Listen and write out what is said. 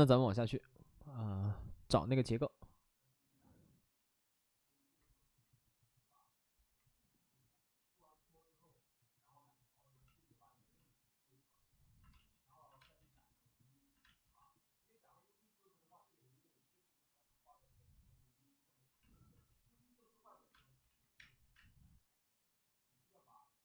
那咱们往下去找那个结构。